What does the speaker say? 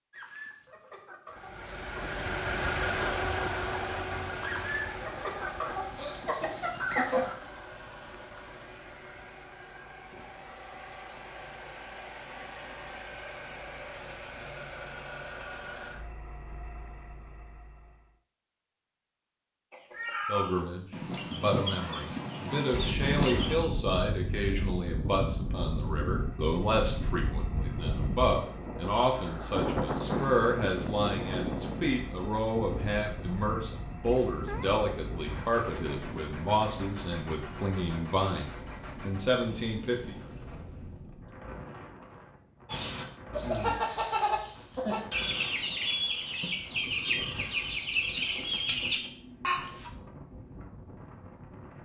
pilgrimage, but a memory. A bit of shaly hillside occasionally abuts upon the river, though less frequently than above, and often such a spur has lying at its feet a row of half-immersed boulders delicately carpeted with mosses and with clinging vines. In 1750,